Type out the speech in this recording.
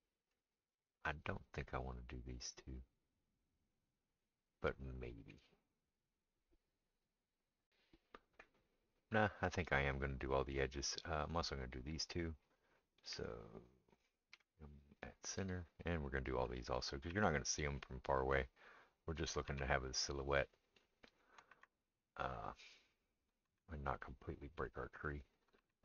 I don't think I want to do these two, but maybe. Nah, I think I am going to do all the edges. I'm also going to do these two. So at center, and we're going to do all these also because you're not going to see them from far away. We're just looking to have a silhouette and not completely break our tree.